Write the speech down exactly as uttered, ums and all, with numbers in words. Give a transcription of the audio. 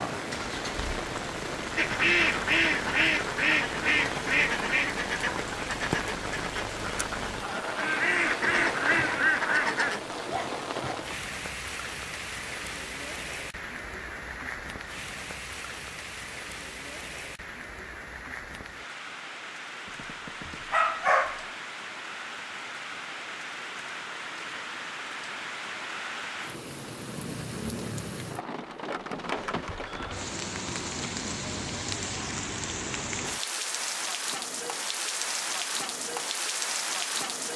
(no speech)